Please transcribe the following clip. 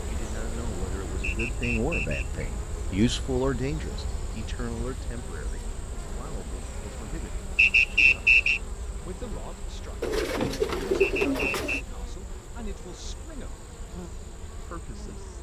He did not know whether it was a good thing or a bad thing, useful or dangerous, eternal or temporary, allowable or prohibited. With the rod, strike the castle, and it will spring up. Purposes.